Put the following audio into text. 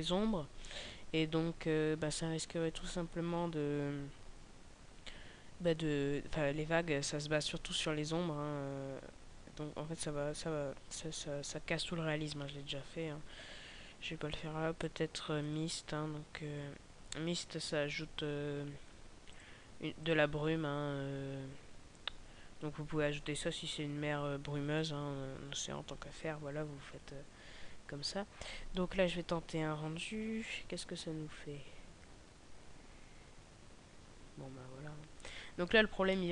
ombres. Et donc ça risquerait tout simplement les vagues, ça se base surtout sur les ombres, hein, donc en fait ça casse tout le réalisme, hein, je l'ai déjà fait, hein. Je vais pas le faire là. Peut-être Mist, hein, donc Mist, ça ajoute de la brume, hein, donc vous pouvez ajouter ça si c'est une mer brumeuse, hein, un océan tant qu'à faire, voilà, vous faites comme ça. Donc là je vais tenter un rendu. Qu'est-ce que ça nous fait? Bon bah voilà. Donc là le problème